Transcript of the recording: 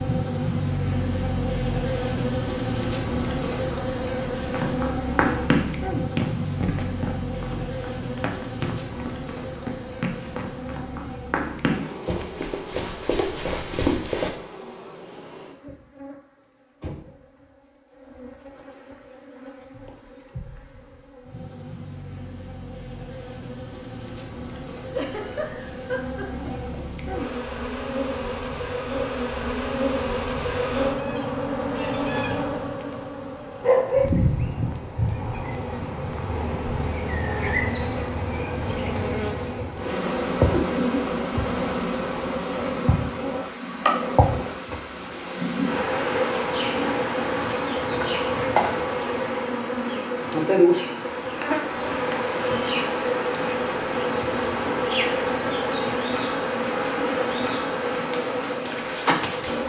Luz.